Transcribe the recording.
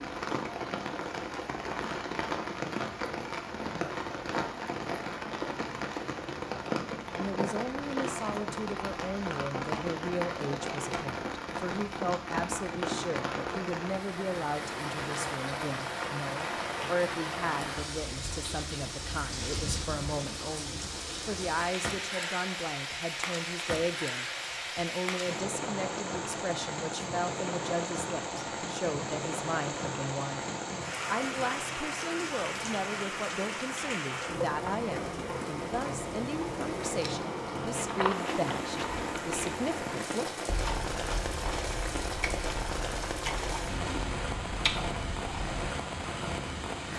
And it was only in the solitude of her own room that her real age was apparent, for he felt absolutely sure that he would never be allowed to enter this room again. No, or if he had been witness to something of the kind, it was for a moment only, for the eyes which had gone blank had turned his way again, and only a disconnected expression which fell from the judge's lips showed that his mind had been wandering. "I'm the last person in the world to meddle with what don't concern me, that I am." And thus, ending the conversation, Miss Greeb vanished, with significant look.